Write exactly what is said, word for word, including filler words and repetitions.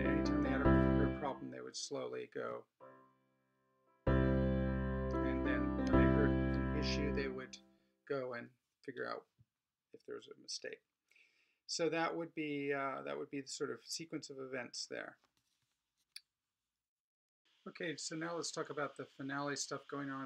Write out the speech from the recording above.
Anytime they had a real problem, they would slowly go. And then when they heard an issue, they would go and figure out if there was a mistake. So that would be uh, that would be the sort of sequence of events there. Okay, so now let's talk about the finale stuff going on